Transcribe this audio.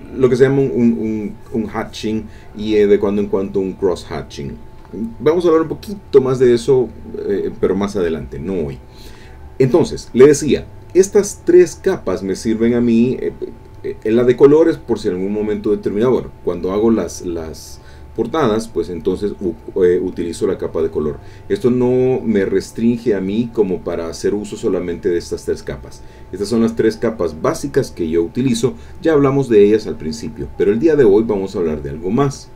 lo que se llama un hatching y de cuando en cuando un cross hatching. Vamos a hablar un poquito más de eso, pero más adelante, no hoy. Entonces, le decía, estas 3 capas me sirven a mí, en la de colores, por si en algún momento determinado, bueno, cuando hago las portadas, pues entonces utilizo la capa de color. Esto no me restringe a mí como para hacer uso solamente de estas 3 capas. Estas son las 3 capas básicas que yo utilizo. Ya hablamos de ellas al principio, pero el día de hoy vamos a hablar de algo más.